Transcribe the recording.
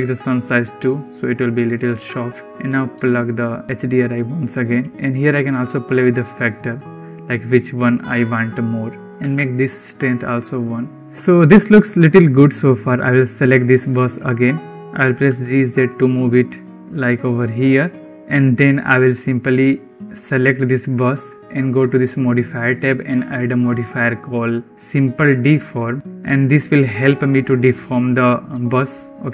the sun size too, so it will be a little soft. And now plug the HDRI once again, and here I can also play with the factor, like which one I want more, and make this strength also 1. So this looks little good so far. I will select this bus again. I will press GZ to move it like over here, and then I will simply select this bus and go to this modifier tab and add a modifier called simple deform, and this will help me to deform the bus. Okay.